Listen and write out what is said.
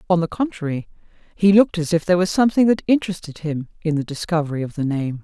On the contrary, he looked as if there was something that interested him in the discovery of the name.